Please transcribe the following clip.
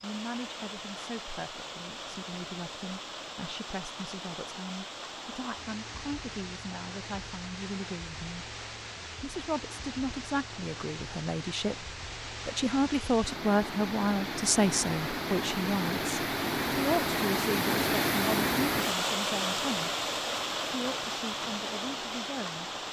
You manage everything so perfectly, said Lady Lufton, as she pressed Mrs. Roberts' hand, that I am quite at ease now that I find you will agree with me. Mrs. Roberts did not exactly agree with her ladyship, but she hardly thought it worth her while to say so, which she was. He ought to receive the respect and honour due to him from his own tenant. He ought to sleep under a roof of his own,